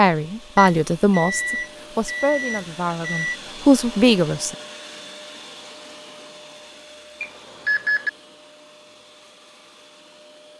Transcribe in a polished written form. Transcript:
Harry valued the most was Ferdinand Varagon, who was vigorous.